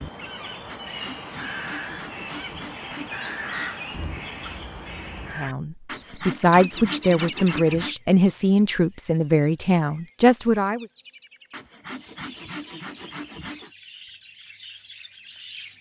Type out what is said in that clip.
town, besides which there were some British and Hessian troops in the very town. Just what I was